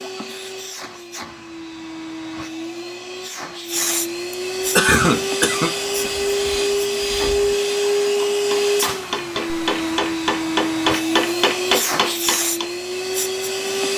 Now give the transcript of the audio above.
(no speech)